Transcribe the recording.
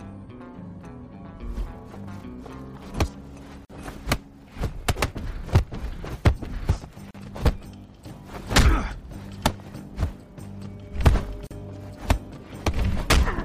(no speech)